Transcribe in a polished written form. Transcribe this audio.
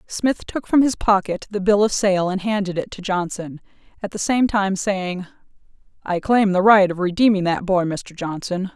Smith took from his pocket the bill of sale and handed it to Johnson, at the same time saying, "I claim the right of redeeming that boy, Mr. Johnson.